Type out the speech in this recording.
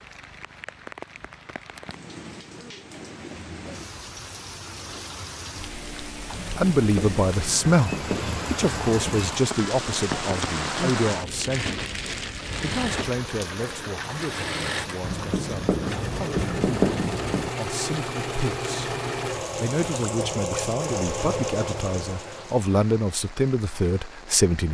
Unbeliever by the smell, which of course was just the opposite of the odor of safety. The guys claimed to have lived for hundreds of years whilst of cynical pigs. They noticed a witch may be found in the public advertiser of London of September the 3rd, 17